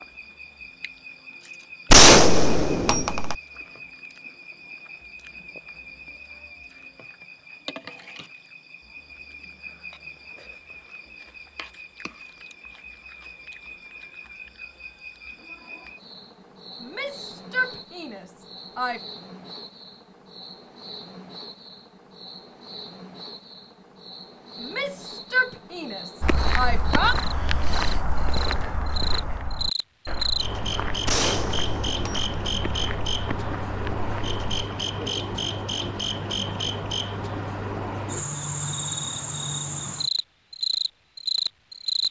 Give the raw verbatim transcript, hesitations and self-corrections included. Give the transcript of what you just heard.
Mister Penis, I... Mister Penis, I found...